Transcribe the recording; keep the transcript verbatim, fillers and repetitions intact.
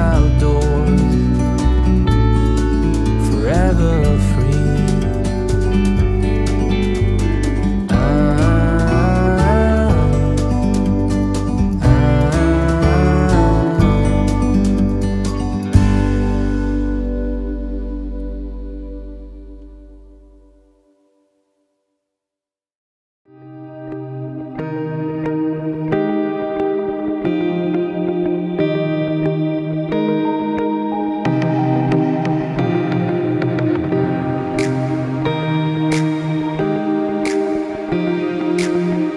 outdoors, forever free. Ah, ah,